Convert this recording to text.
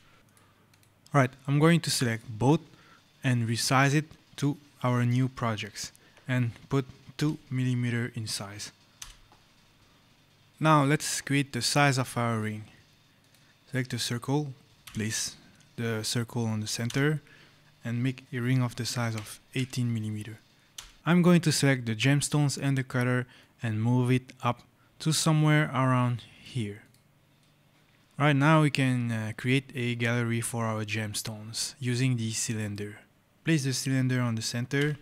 Alright, I'm going to select both and resize it to our new projects and put 2 mm in size. Now let's create the size of our ring. Select the circle, place the circle on the center and make a ring of the size of 18 mm. I'm going to select the gemstones and the cutter and move it up to somewhere around here. Right now we can create a gallery for our gemstones using the cylinder. Place the cylinder on the center